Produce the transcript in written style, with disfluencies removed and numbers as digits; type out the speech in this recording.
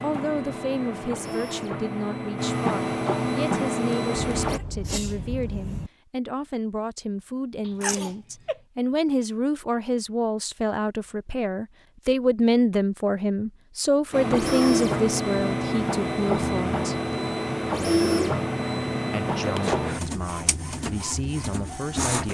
Although the fame of his virtue did not reach far, yet his neighbors respected and revered him, and often brought him food and raiment. And when his roof or his walls fell out of repair, they would mend them for him. So for the things of this world he took no thought. And Jonah, in his mind, that he seized on the first idea